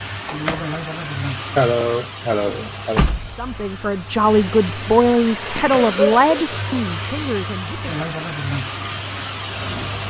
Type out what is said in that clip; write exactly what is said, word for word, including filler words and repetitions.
Hello, hello, hello. Something for a jolly good boiling kettle of lead. Hmm, fingers and